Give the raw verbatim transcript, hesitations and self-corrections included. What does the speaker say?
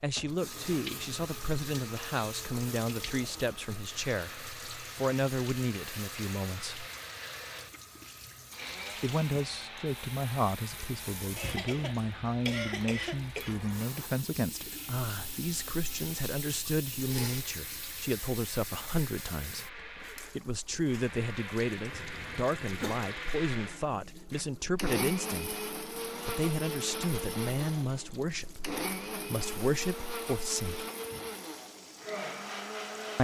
As she looked, too, she saw the president of the house coming down the three steps from his chair, for another would need it in a few moments. It went as straight to my heart as a peaceful vote could do, my high indignation proving no defense against it. Ah, these Christians had understood human nature, she had told herself a hundred times. It was true that they had degraded it, darkened light, poisoned thought, misinterpreted instinct, but they had understood that man must worship, must worship or sin.